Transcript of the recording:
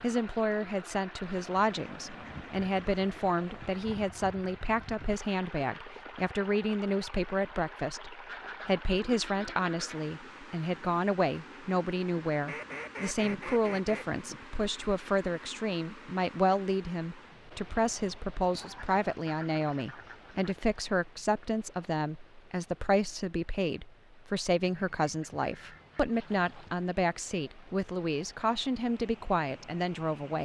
his employer had sent to his lodgings and had been informed that he had suddenly packed up his handbag after reading the newspaper at breakfast, had paid his rent honestly, and had gone away, nobody knew where. The same cruel indifference, pushed to a further extreme, might well lead him to press his proposals privately on Naomi, and to fix her acceptance of them as the price to be paid for saving her cousin's life. Put McNutt on the back seat with Louise, cautioned him to be quiet, and then drove away.